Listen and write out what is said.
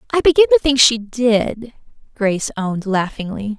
I begin to think she did, Grace owned laughingly.